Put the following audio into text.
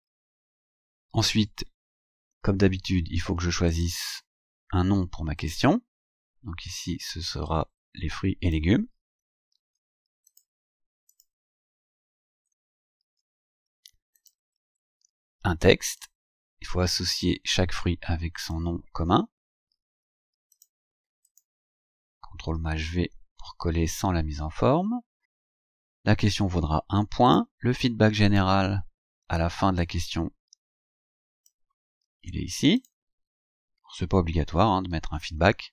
Ensuite, comme d'habitude, il faut que je choisisse un nom pour ma question. Donc ici, ce sera les fruits et légumes. Un texte. Il faut associer chaque fruit avec son nom commun. CTRL-V pour coller sans la mise en forme. La question vaudra 1 point. Le feedback général à la fin de la question, il est ici. C'est pas obligatoire de mettre un feedback.